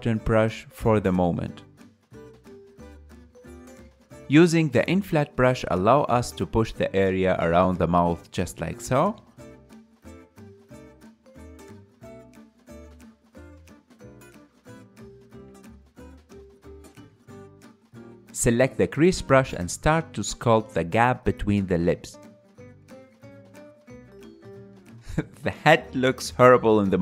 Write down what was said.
and brush for the moment. Using the inflat brush allow us to push the area around the mouth just like so. Select the crease brush and start to sculpt the gap between the lips. The head looks horrible in the